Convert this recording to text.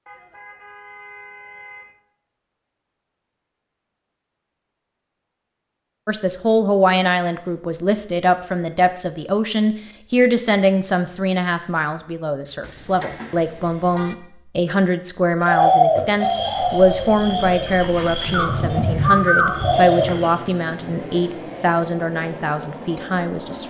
First, this whole Hawaiian island group was lifted up from the depths of the ocean, here descending some 3.5 miles below the surface level. Lake Bombom, 100 square miles in extent, was formed by a terrible eruption in 1700, by which a lofty mountain 8,000 or 9,000 feet high was destroyed.